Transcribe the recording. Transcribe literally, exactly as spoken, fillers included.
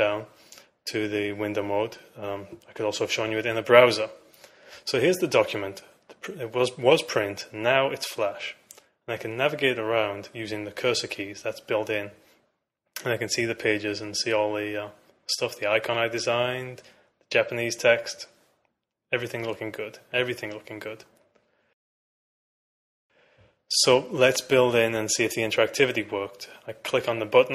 down to the window mode. Um, I could also have shown you it in a browser. So here's the document. It was, was print, now it's Flash. And I can navigate around using the cursor keys that's built in. And I can see the pages and see all the uh, stuff, the icon I designed, the Japanese text, everything looking good, everything looking good. So let's build in and see if the interactivity worked. I click on the button